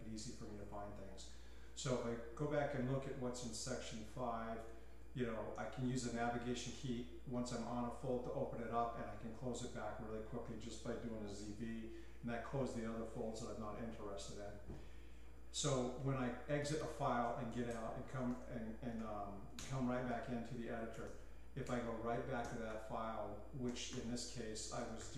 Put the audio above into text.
easy for me to find things. So if I go back and look at what's in section 5, you know, I can use a navigation key once I'm on a fold to open it up, and I can close it back really quickly just by doing a ZV, and that closes the other folds that I'm not interested in. So when I exit a file and get out and come right back into the editor, if I go right back to that file, which in this case I was